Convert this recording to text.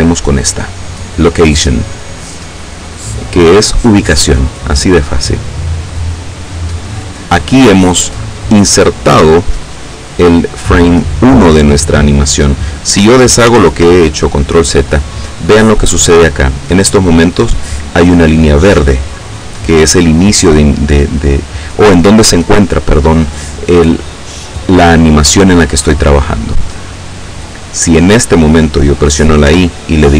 Empecemos con esta, location, que es ubicación, así de fácil. Aquí hemos insertado el frame 1 de nuestra animación. Si yo deshago lo que he hecho, control Z, vean lo que sucede acá. En estos momentos hay una línea verde, que es el inicio o en donde se encuentra, perdón, la animación en la que estoy trabajando. Si en este momento yo presiono la I y le digo